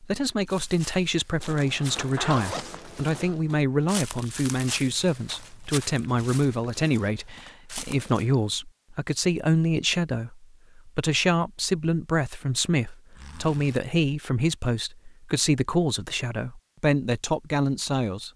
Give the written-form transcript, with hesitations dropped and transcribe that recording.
Let us make ostentatious preparations to retire, and I think we may rely upon Fu Manchu's servants to attempt my removal at any rate, if not yours. I could see only its shadow, but a sharp, sibilant breath from Smith told me that he, from his post, could see the cause of the shadow. Bent their topgallant sails,